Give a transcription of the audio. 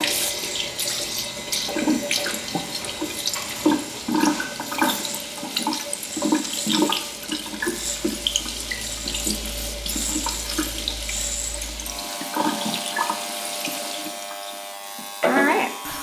(no speech)